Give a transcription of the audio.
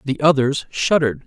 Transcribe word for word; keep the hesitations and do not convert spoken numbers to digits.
The others shuddered.